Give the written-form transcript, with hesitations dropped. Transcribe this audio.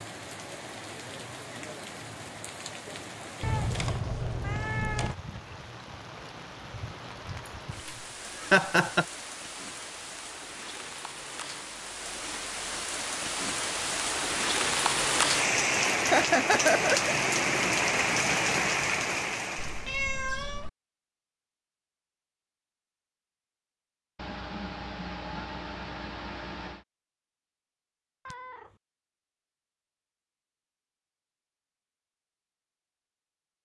(no speech)